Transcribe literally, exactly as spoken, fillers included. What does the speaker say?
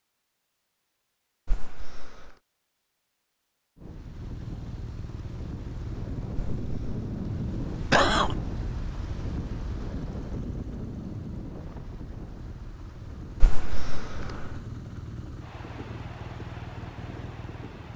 (no speech)